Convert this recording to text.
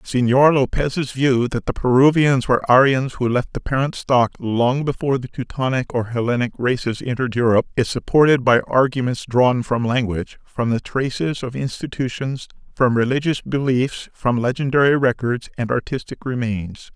Senor Lopez's view that the Peruvians were Aryans who left the parent stock long before the Teutonic or Hellenic races entered Europe is supported by arguments drawn from language, from the traces of institutions, from religious beliefs, from legendary records and artistic remains.